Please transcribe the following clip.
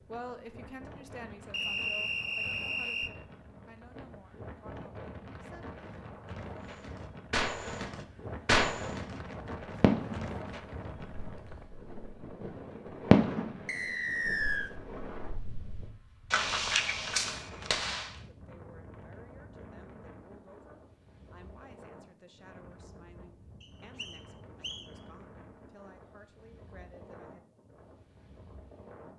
Well, if you can't understand me, said Sancho, I don't know how to put it. If I know no more, God help me. The shadower smiling, and the next person was gone, till I heartily regretted that I had